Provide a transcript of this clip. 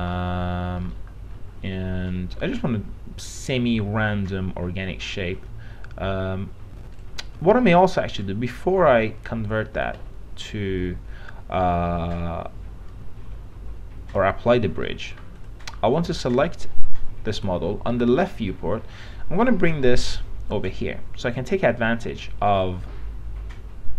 and I just want a semi-random organic shape. What I may also actually do before I convert that to or apply the bridge, I want to select this model on the left viewport. I'm going to bring this over here so I can take advantage of